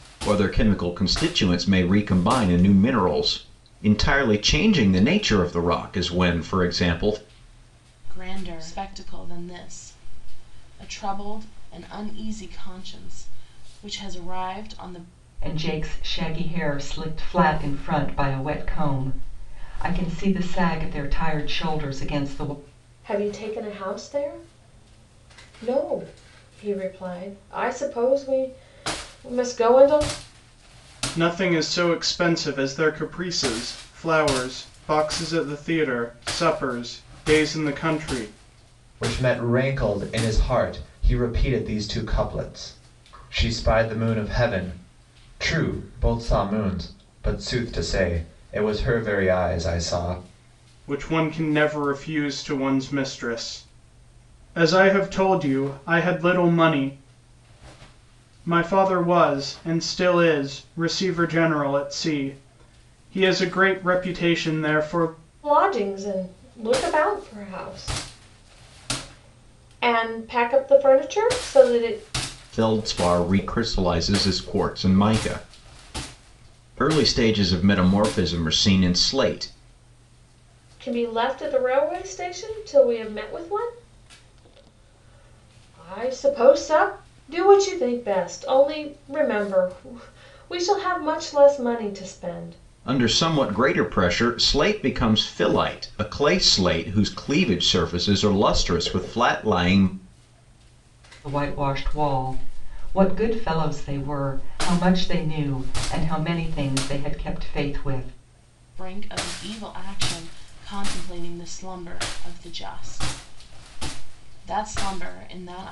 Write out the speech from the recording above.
or their chemical constituents may recombine in new minerals, entirely changing the nature of the rock, as when, for example, grander spectacle than this, a troubled and uneasy conscience, which has arrived on the... And Jake's shaggy hair slicked flat in front by a wet comb. I can see the sag of their tired shoulders against the wall. Have you taken a house there? No, he replied. I suppose we must go into... Nothing is so expensive as their caprices, flowers, boxes at the theater, suppers, days in the country. Which meant rankled in his heart, he repeated these two couplets. She spied the moon of heaven. True, both saw moons, but sooth to say, it was her very eyes I saw. Which one can never refuse to one's mistress. As I have told you, I had little money. My father was, and still is, Receiver General at sea. He has a great reputation there for lodgings and look about for a house. And pack up the furniture so that it... Feldspar recrystallizes as quartz and mica. Early stages of metamorphism are seen in slate. Can be left at the railway station till we have met with one? I suppose so. Do what you think best. Only remember, we shall have much less money to spend. Under somewhat greater pressure, slate becomes phyllite, a clay slate whose cleavage surfaces are lustrous with flat-lying... The whitewashed wall. What good fellows they were, how much they knew, and how many things they had kept faith with. Brink of an evil action, contemplating the slumber of the just. That slumber in that